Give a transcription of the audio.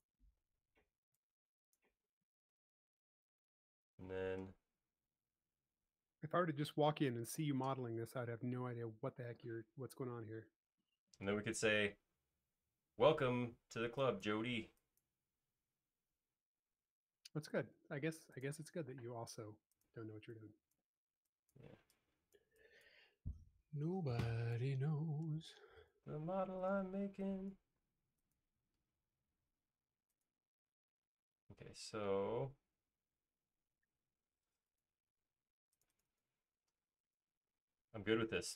And then if I were to just walk in and see you modeling this, I'd have no idea what the heck what's going on here. And then we could say, welcome to the club, Jody. That's good. I guess it's good that you also don't know what you're doing. Yeah. Nobody knows the model I'm making. Okay, so I'm good with this.